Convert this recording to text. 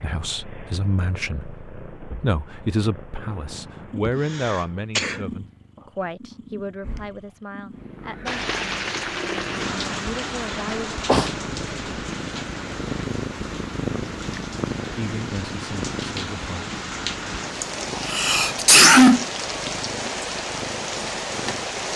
The house is a mansion. No, it is a palace, wherein there are many servants. Quite, he would reply with a smile. At length, beautiful and valuable. Even as he sings the silver pipe.